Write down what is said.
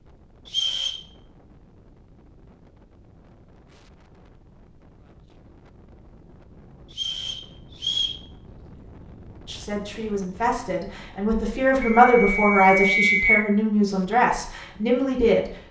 She said Tree was infested, and with the fear of her mother before her eyes if she should tear her new muslin dress, nimbly did,